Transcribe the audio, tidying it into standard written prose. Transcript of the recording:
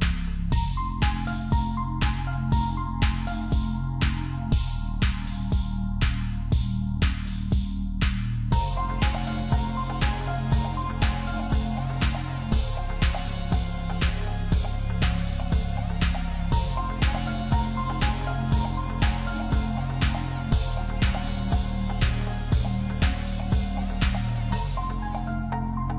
(no speech)